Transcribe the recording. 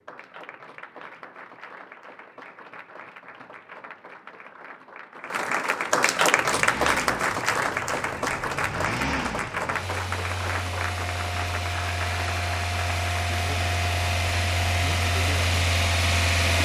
(no speech)